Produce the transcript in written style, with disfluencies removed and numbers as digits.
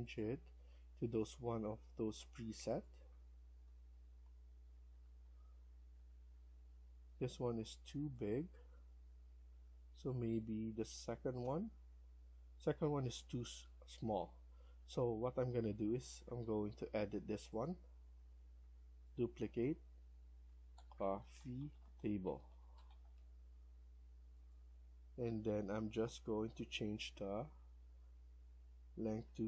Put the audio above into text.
it to one of those preset. This one is too big, so maybe the second one is too small. So what I'm gonna do is I'm going to edit this one, duplicate, coffee table, and then I'm just going to change the length to